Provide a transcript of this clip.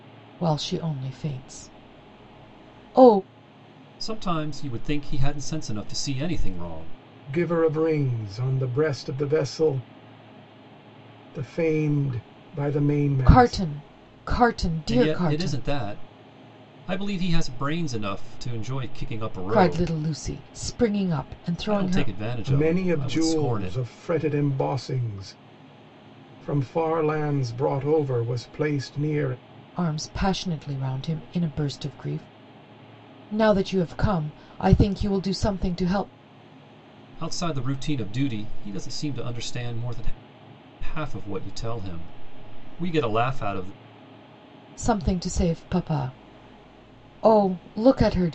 while she only faints. Oh! Sometimes you would think he hadn't sense enough to see anything wrong. Giver of rings on the breast of the vessel, defamed by the mainmast. Carton, dear yet, Carton. It isn't that. I believe he has brains enough to enjoy kicking up a row. Cried little Lucy, springing up and throwing her. Take advantage of many of jewels of fretted embossings from far lands brought over was placed near. Arms passionately round him in a burst of grief. Now that you have come, I think you will do something to help. Outside the routine of duty, he doesn't seem to understand more than half of what you tell him. We get a laugh out of it. Something to save Papa. Oh, look at her,